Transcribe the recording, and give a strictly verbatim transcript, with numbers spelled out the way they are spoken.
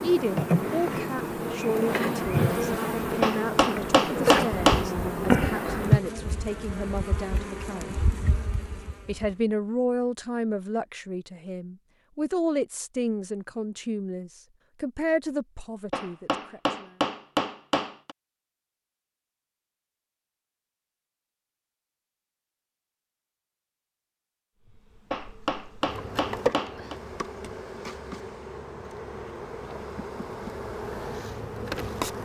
Edith, all cat, shawl and tears, came out from the top of the stairs as Captain Lennox was taking her mother down to the carriage. It had been a royal time of luxury to him, with all its stings and contumelies, compared to the poverty that crept round.